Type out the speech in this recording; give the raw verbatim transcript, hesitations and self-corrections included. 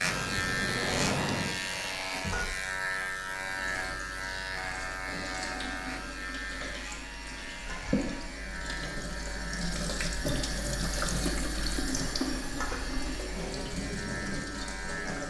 (no speech)